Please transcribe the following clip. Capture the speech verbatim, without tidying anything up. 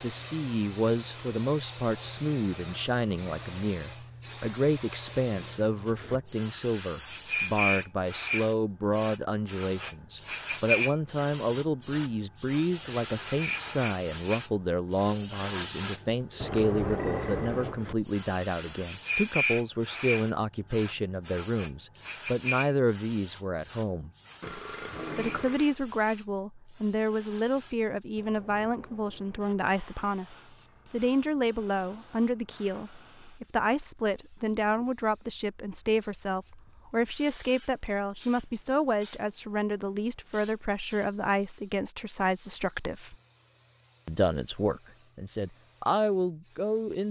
The sea was for the most part smooth and shining like a mirror, a great expanse of reflecting silver, barred by slow, broad undulations, but at one time a little breeze breathed like a faint sigh and ruffled their long bodies into faint, scaly ripples that never completely died out again. Two couples were still in occupation of their rooms, but neither of these were at home. The declivities were gradual, and there was little fear of even a violent convulsion throwing the ice upon us. The danger lay below, under the keel. If the ice split, then down would drop the ship and stave herself, or if she escaped that peril, she must be so wedged as to render the least further pressure of the ice against her sides destructive. Done its work, and said, "I will go in